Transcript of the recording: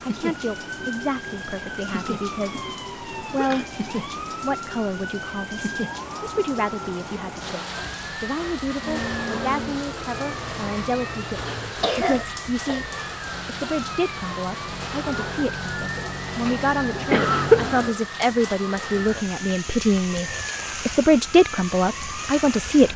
I can't feel exactly perfectly happy because, well, what color would you call this? Which would you rather be if you had to pick? Divinely beautiful, or dazzlingly clever, or angelically gifted? Because, you see, if the bridge did crumble up, I'd want to see it crumble. When we got on the train, I felt as if everybody must be looking at me and pitying me. If the bridge did crumble up, I'd want to see it